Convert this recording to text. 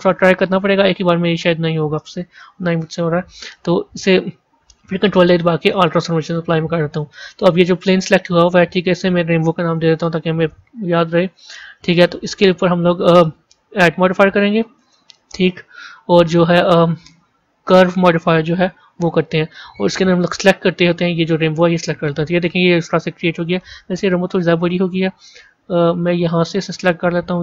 थोड़ा ट्राई करना पड़ेगा, एक ही बार में ये शायद नहीं होगा आपसे, ना ही मुझसे हो रहा है। तो इसे फिर कंट्रोल दबा के अल्ट्रासाउंड वर्जन अप्लाई में कर देता हूँ। तो अब ये जो प्लेन सेलेक्ट हुआ हुआ है, ठीक है, इसे मैं रेनबो का नाम दे देता हूँ ताकि हमें याद रहे, ठीक है। तो इसके ऊपर हम लोग ऐड मॉडिफायर करेंगे, ठीक, और जो है कर्व मॉडिफायर जो है वो करते हैं, और इसके अंदर हम लोग सेलेक्ट करते होते हैं ये जो रेनबो है ये सेलेक्ट करते हैं। ये देखें ये इस तरह से क्रिएट हो गया, वैसे रेनबो थोड़ी ज़्यादा बड़ी हो गई है, मैं यहाँ से सेलेक्ट कर लेता हूँ